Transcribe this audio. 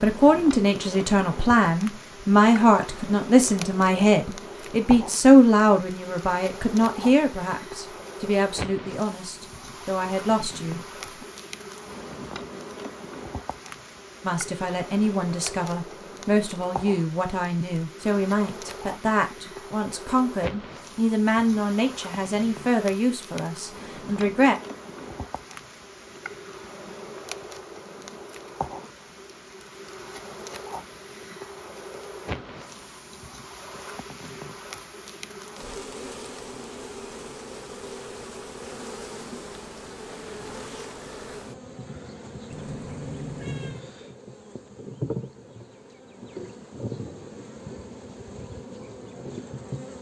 But according to nature's eternal plan, my heart could not listen to my head. It beat so loud when you were by, it could not hear, perhaps, to be absolutely honest, though I had lost you. Must, if I let anyone discover, most of all you, what I knew. So we might, but that, once conquered, neither man nor nature has any further use for us, and regret.